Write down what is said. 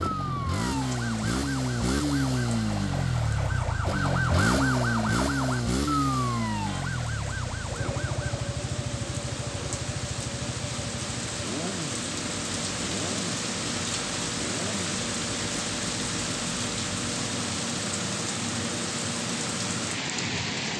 (no speech)